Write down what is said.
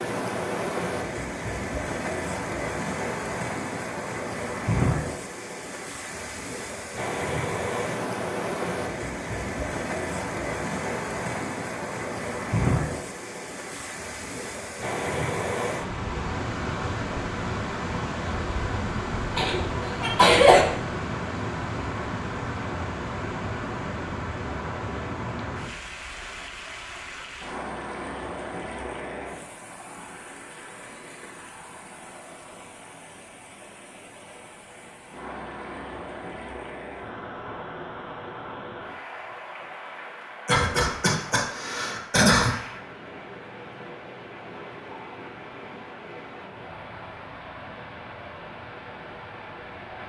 (no speech)